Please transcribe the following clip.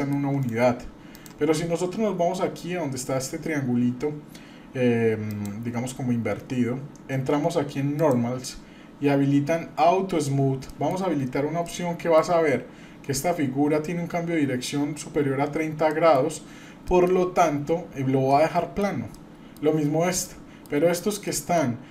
en una unidad. Pero si nosotros nos vamos aquí a donde está este triangulito, digamos como invertido, entramos aquí en Normals y habilitan Auto Smooth. Vamos a habilitar una opción que vas a ver que esta figura tiene un cambio de dirección superior a 30 grados, por lo tanto lo voy a dejar plano. Lo mismo esta, pero estos que están